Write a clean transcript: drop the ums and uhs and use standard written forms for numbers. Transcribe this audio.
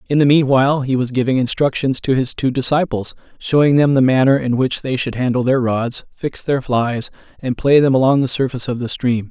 In the meanwhile, he was giving instructions to his 2 disciples, showing them the manner in which they should handle their rods, fix their flies, and play them along the surface of the stream.